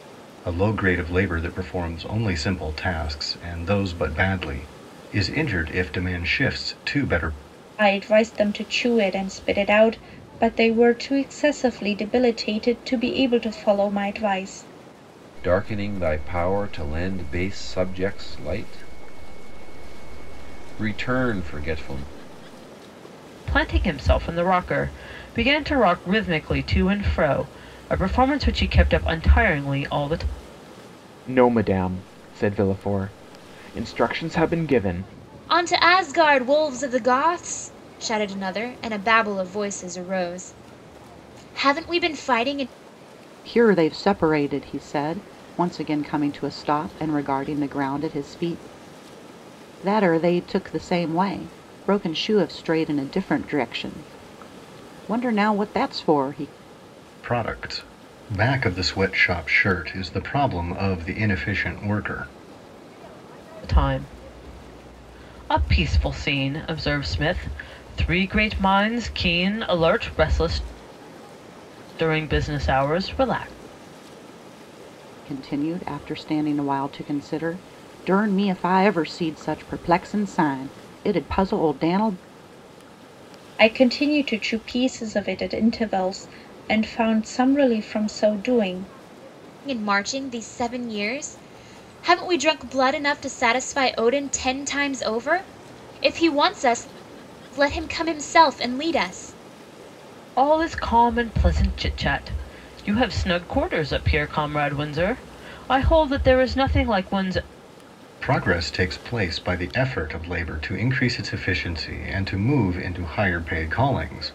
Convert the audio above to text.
A low grade of labor that performs only simple tasks, and those but badly, is injured if demand shifts to better. I advised them to chew it and spit it out, but they were too excessively debilitated to be able to follow my advice. Darkening thy power to lend base subjects light. Return, forgetful. Planting himself in the rocker, began to rock rhythmically to and fro, a performance which he kept up untiringly all the time. No, madame, said Villefort. Instructions have been given. On to Asgard, wolves of the Goths! Shouted another, and a babble of voices arose. Haven't we been fighting? Here they've separated, he said, once again coming to a stop and regarding the ground at his feet. That or they took the same way. Broken Shoe have strayed in a different direction. Wonder now what that's for, he... Product. Back of the sweatshop shirt is the problem of the inefficient worker. Time. A peaceful scene, observed Smith. 3 great minds, keen, alert, restless. During business hours, relax. Continued, after standing a while to consider. Durn me if I ever seed such perplexing sign. It'd puzzle old Dan'l. I continued to chew pieces of it at intervals, and found some relief from so doing. In marching these 7 years, haven't we drunk blood enough to satisfy Odin 10 times over? If he wants us, let him come himself and lead us. All is calm and pleasant chit-chat. You have snug quarters up here, Comrade Windsor. I hold that there is nothing like one's... Progress takes place by the effort of labor to increase its efficiency and to move into higher paid callings.